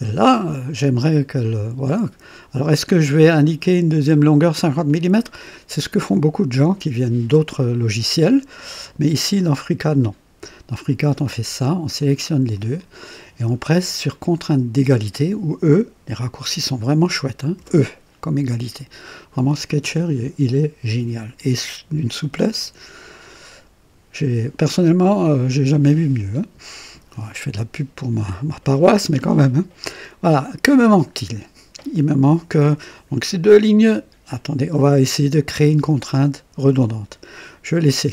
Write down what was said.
Là, j'aimerais qu'elle... Voilà. Alors, est-ce que je vais indiquer une deuxième longueur 50 mm? C'est ce que font beaucoup de gens qui viennent d'autres logiciels. Mais ici, dans FreeCAD, non. Dans FreeCAD, on fait ça, on sélectionne les deux et on presse sur contrainte d'égalité ou E. Les raccourcis sont vraiment chouettes, hein, E, comme égalité. Vraiment, Sketcher, il est génial. Et d'une souplesse, personnellement, j'ai jamais vu mieux. Hein. Je fais de la pub pour ma paroisse, mais quand même. Hein. Voilà, que me manque-t-il? Il me manque donc ces deux lignes. Attendez, on va essayer de créer une contrainte redondante. Je vais laisser